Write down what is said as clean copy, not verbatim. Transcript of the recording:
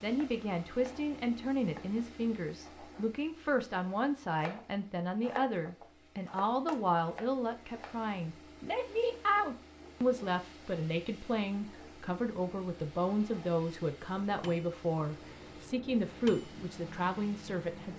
Then he began twisting and turning it in his fingers, looking first on one side and then on the other, and all the while Ill Luck kept crying, "Let me out!" and was left but a naked plain, covered over with the bones of those who had come that way before, seeking the fruit which the travelling servant had